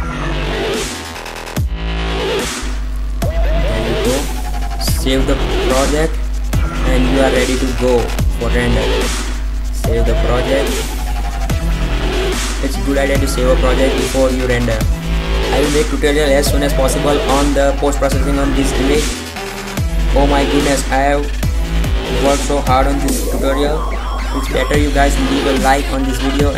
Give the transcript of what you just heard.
There you go. Save the project and you are ready to go for render. Save the project. It's a good idea to save a project before you render. I will make tutorial as soon as possible on the post-processing on this image. Oh my goodness, I have worked so hard on this tutorial. It's better you guys leave a like on this video